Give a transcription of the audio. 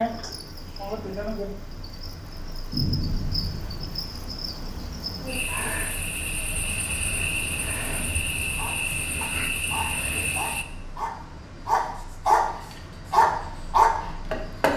(no speech)